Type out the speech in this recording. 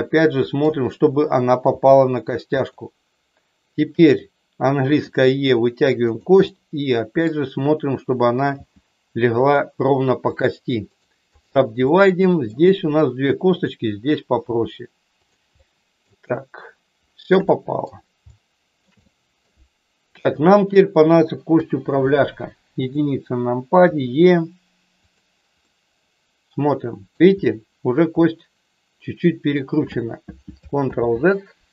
Опять же смотрим, чтобы она попала на костяшку. Теперь английская Е, вытягиваем кость и опять же смотрим, чтобы она легла ровно по кости. Сабдивайдим. Здесь у нас две косточки, здесь попроще. Так, все попало. Так, нам теперь понадобится кость управляшка. Единица на нампаде, Е. Смотрим. Видите, уже кость чуть-чуть перекручена. Ctrl-Z.